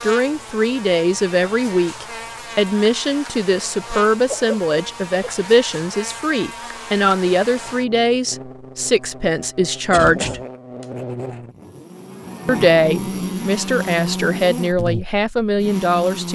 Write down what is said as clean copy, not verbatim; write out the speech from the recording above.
during 3 days of every week. Admission to this superb assemblage of exhibitions is free, and on the other 3 days, 6p is charged. Per day, Mr. Astor had nearly $500,000 to